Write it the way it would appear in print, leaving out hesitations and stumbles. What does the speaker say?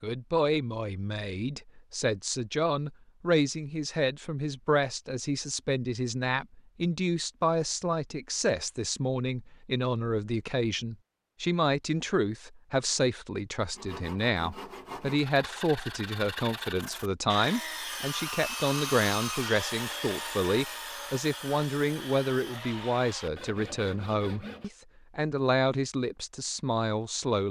"Good boy, my maid," said Sir John, raising his head from his breast as he suspended his nap, induced by a slight excess this morning in honour of the occasion. She might, in truth, have safely trusted him now, but he had forfeited her confidence for the time, and she kept on the ground, progressing thoughtfully, as if wondering whether it would be wiser to return home, and allowed his lips to smile slowly